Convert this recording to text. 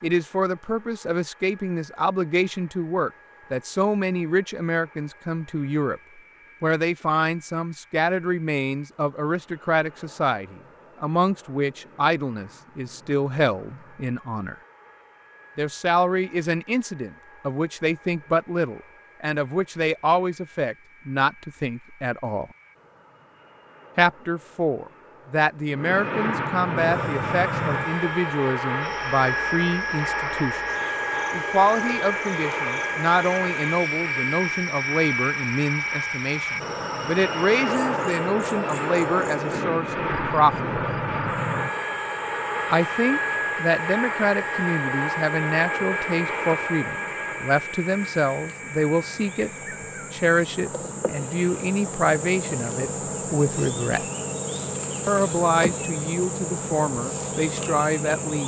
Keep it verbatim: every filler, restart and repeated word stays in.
It is for the purpose of escaping this obligation to work that so many rich Americans come to Europe, where they find some scattered remains of aristocratic society, amongst which idleness is still held in honor. Their salary is an incident of which they think but little, and of which they always affect not to think at all. Chapter four. That the Americans combat the effects of individualism by free institutions. Equality of conditions not only ennobles the notion of labor in men's estimation, but it raises the notion of labor as a source of profit. I think that democratic communities have a natural taste for freedom. Left to themselves, they will seek it, cherish it, and view any privation of it with regret. Are obliged to yield to the former, they strive at least